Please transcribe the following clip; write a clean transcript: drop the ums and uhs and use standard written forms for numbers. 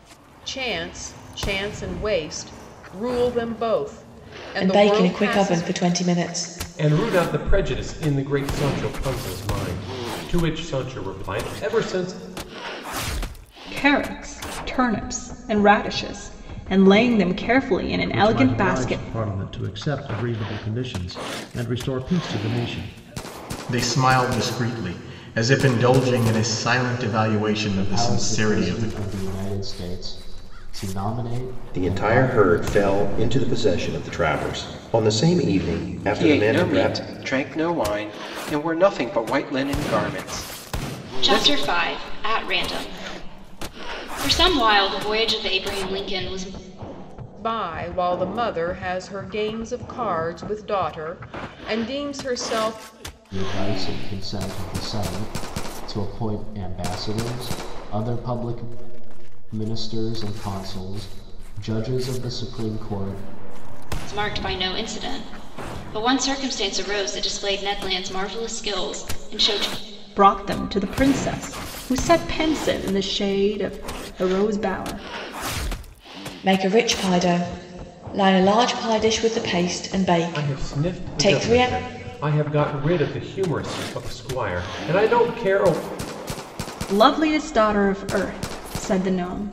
Chance and waste rule them both. And bake in a quick oven for 20 minutes. And root out the prejudice in the great Sancho Panza's mind. To which Sancho replied, ever since... Carrots, turnips, and radishes, and laying them carefully in an elegant basket. Parliament to accept of reasonable conditions and restore peace to the nation. They smiled discreetly, as if indulging in a silent evaluation of the sincerity of the United States to nominate. The entire herd fell into the possession of the travelers. On the same evening, after the men had wrapped, drank no wine, and wore nothing but white linen garments. Chapter 5, at random. For some while, the voyage of the Abraham Lincoln was by while the mother has her games of cards with daughter, and deems herself the advice and consent of the Senate to appoint ambassadors, other public ministers and consuls, judges of the Supreme Court. It's marked by no incident, but one circumstance arose that displayed Ned Land's marvelous skills and brought them to the princess, who sat pensive in the shade of a rose bower. Make a rich pie dough. Line a large pie dish with the paste and bake. I have sniffed. Take 3 hours. I have got rid of the humorous of a squire, and I don't care. Loveliest daughter of earth, said the gnome.